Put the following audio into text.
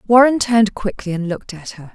Warren turned quickly and looked at her.